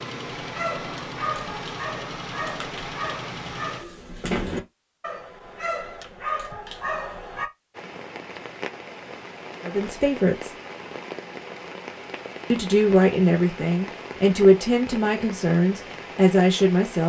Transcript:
Garvin's favorites. To do right in everything, and to attend to my concerns, as I should myself